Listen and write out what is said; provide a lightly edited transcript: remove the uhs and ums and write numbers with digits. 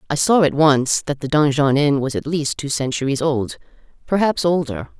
I saw at once that the Donjon Inn was at least 2 centuries old, perhaps older.